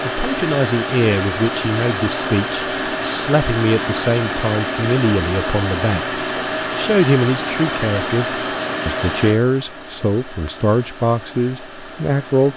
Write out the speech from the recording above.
The patronising air with which he made this speech, slapping me at the same time familiarly upon the back, showed him in his true character. The chairs, soap and starch boxes, mackerel,